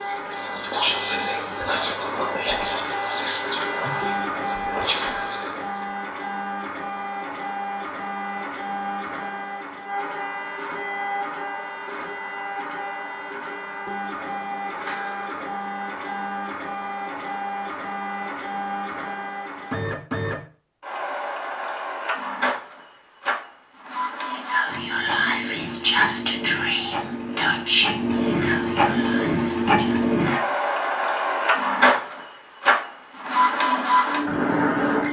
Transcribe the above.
Your life is just a dream, don't you? You know your life is just a dream.